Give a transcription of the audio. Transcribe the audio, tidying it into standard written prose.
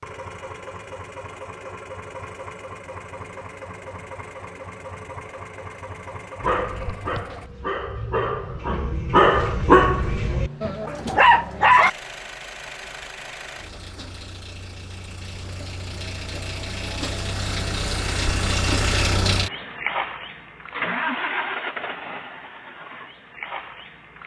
(no speech)